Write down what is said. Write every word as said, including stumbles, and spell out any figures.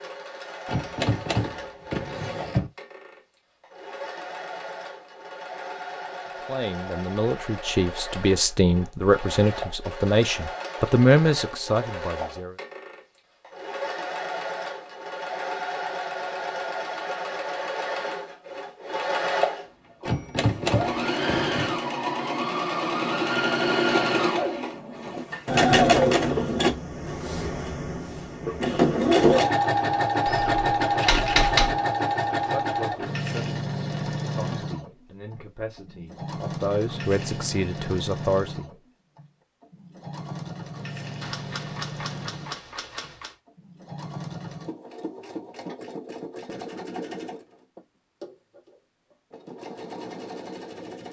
claimed and the military chiefs to be esteemed the representatives of the nation. But the murmurs excited by these errors and incapacity of those who had succeeded to his authority.